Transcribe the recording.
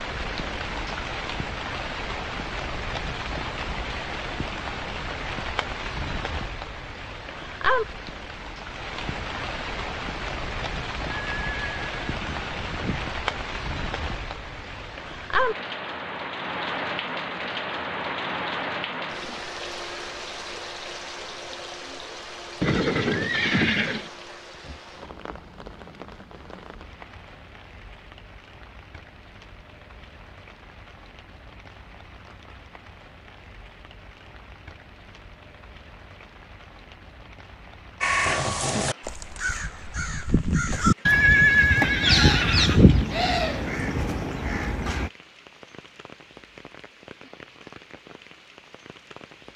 (no speech)